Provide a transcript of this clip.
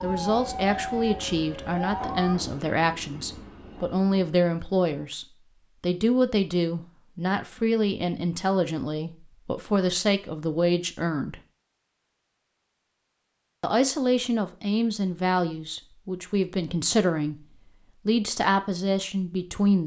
The results actually achieved are not the ends of their actions, but only of their employers. They do what they do, not freely and intelligently, but for the sake of the wage earned. The isolation of aims and values, which we have been considering, leads to opposition between